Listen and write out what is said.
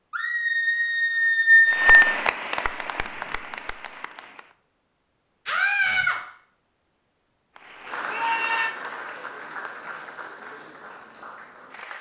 (no speech)